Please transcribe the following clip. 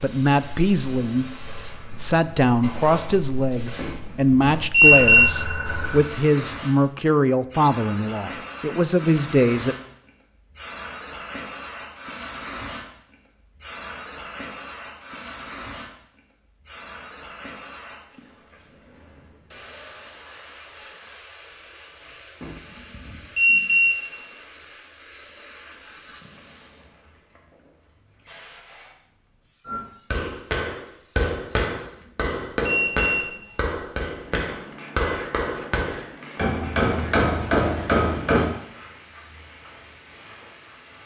But Matt Beasley sat down, crossed his legs, and matched glares with his mercurial father-in-law. It was of his days.